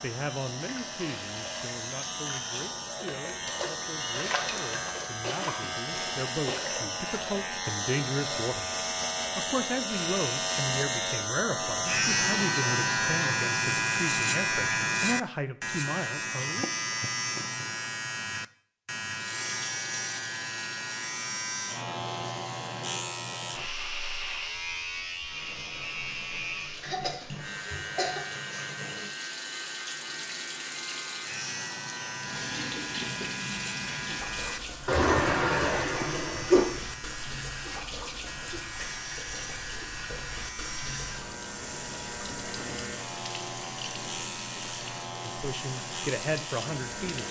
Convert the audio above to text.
They have on many occasions shown not only great skill, but also great courage in navigating their boats through difficult and dangerous waters. Of course, as we rose and the air became rarefied, this hydrogen would expand against the decreasing air pressure, and at a height of 2 miles, get ahead for 100 feet or